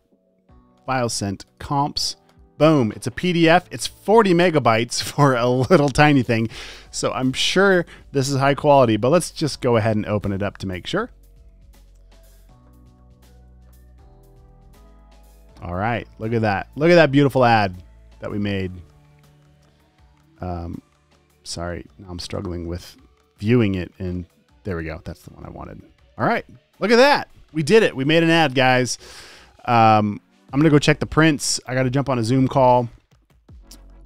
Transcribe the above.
File sent. Comps. Boom. It's a PDF. It's 40 megabytes for a little tiny thing. So I'm sure this is high quality, but let's just go ahead and open it up to make sure. All right. Look at that. Look at that beautiful ad that we made. Sorry. Now I'm struggling with viewing it, and there we go. That's the one I wanted. All right. Look at that. We did it. We made an ad, guys. I'm going to go check the prints. I got to jump on a Zoom call.